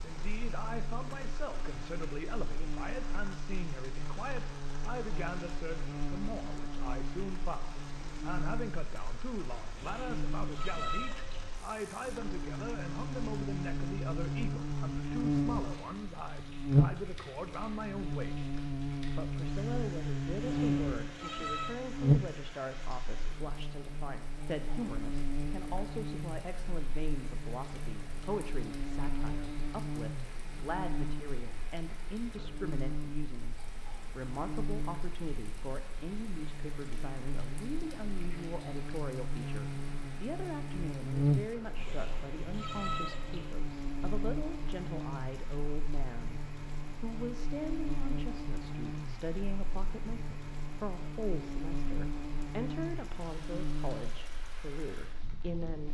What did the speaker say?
Indeed, I found myself considerably elevated by it, and seeing everything quiet, I began to search for some more, which I soon found. And having cut down 2 large ladders, about a gallon each, I tied them together and hung them over the neck of the other eagle, and the 2 smaller ones I tied with a cord round my own waist. But Priscilla was as good as her word, and she returned from the registrar's office flushed and defiant. Said humorists can also supply excellent veins of philosophy, poetry, satire, uplift, lad material, and indiscriminate musings. Remarkable opportunity for any newspaper desiring a really unusual editorial feature. The other afternoon was very much struck by the unconscious pathos of a little, gentle-eyed old man who was standing on Chestnut Street studying a pocket notebook for a whole semester, entered upon her college career in an